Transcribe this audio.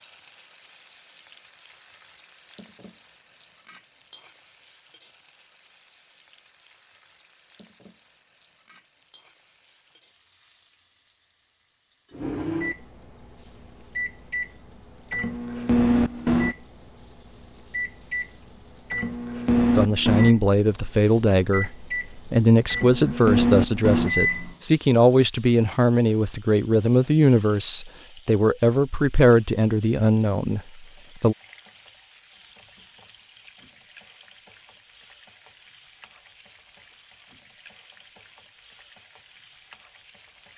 On the shining blade of the fatal dagger, and an exquisite verse thus addresses it. Seeking always to be in harmony with the great rhythm of the universe, they were ever prepared to enter the unknown.